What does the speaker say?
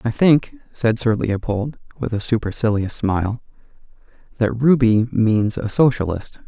"I think," said Sir Leopold, with a supercilious smile, "that Ruby means a socialist."